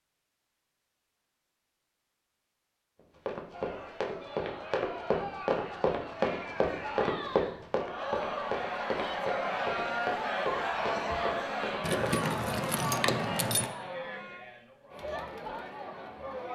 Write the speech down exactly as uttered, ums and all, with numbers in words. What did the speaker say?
(no speech)